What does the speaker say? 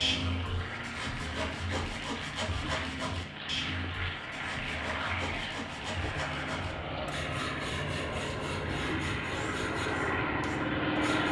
(no speech)